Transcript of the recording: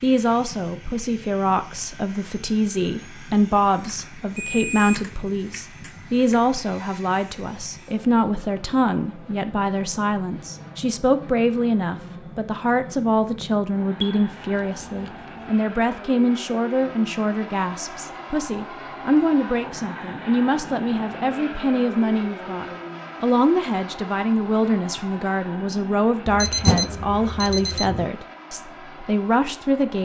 These also, Pussy Ferox of the Fetizi, and Bobs of the Cape Mounted Police, these also have lied to us, if not with their tongue, yet by their silence. She spoke bravely enough, but the hearts of all the children were beating furiously, and their breath came in shorter and shorter gasps. Pussy, I'm going to break something, and you must let me have every penny of money you've got. Along the hedge dividing the wilderness from the garden was a row of dark heads, all highly feathered. They rushed through the gate